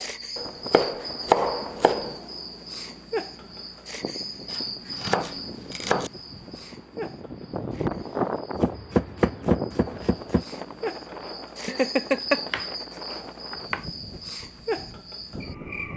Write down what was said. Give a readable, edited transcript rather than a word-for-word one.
(no speech)